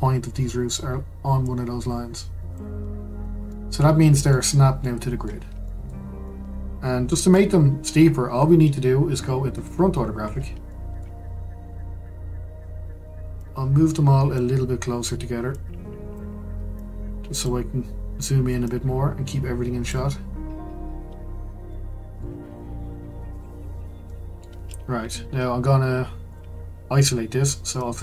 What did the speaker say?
point of these roofs are on one of those lines. So that means they're snapped now to the grid. And just to make them steeper, all we need to do is go into front orthographic. I'll move them all a little bit closer together, just so I can zoom in a bit more and keep everything in shot. Right, now I'm gonna isolate this, so I'll